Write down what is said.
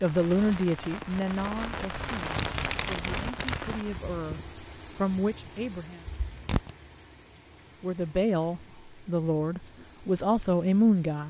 of the lunar deity Nannar or Sin was the ancient city of Ur, from which Abraham, where the Baal, the Lord, was also a moon god.